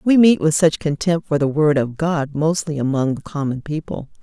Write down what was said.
We meet with such contempt for the Word of God, mostly among the common people.